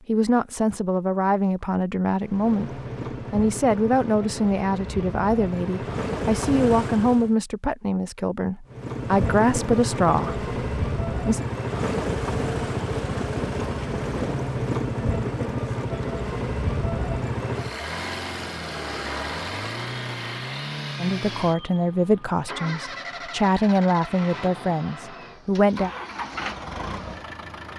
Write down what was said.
He was not sensible of arriving upon a dramatic moment, and he said, without noticing the attitude of either lady, "I see you walking home with Mr. Putney, Miss Kilburn. I grasp at a straw." Entered the court in their vivid costumes, chatting and laughing with their friends, who went down